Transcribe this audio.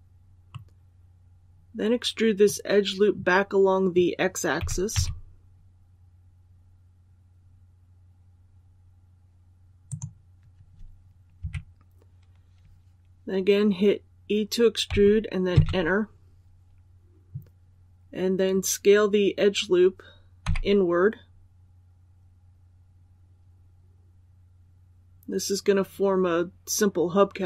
Then extrude this edge loop back along the x-axis. Then again, hit E to extrude and then enter. And then scale the edge loop inward. This is going to form a simple hubcap.